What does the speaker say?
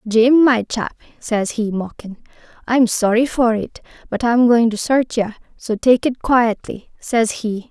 "Jim, my chap," says he, mocking, "I'm sorry for it, but I'm going to search ya, so take it quietly," says he.